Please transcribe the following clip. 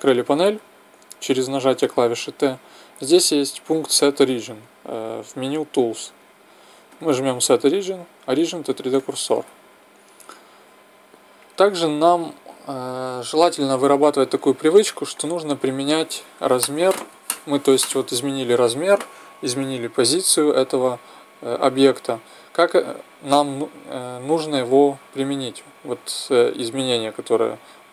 открыли панель через нажатие клавиши T. Здесь есть пункт Set Origin в меню Tools. Мы жмем Set Origin, Origin to 3D курсор. Также нам желательно вырабатывать такую привычку, что нужно применять размер. Мы, то есть, вот изменили размер, изменили позицию этого объекта. Как нам нужно его применить? Вот изменение, которое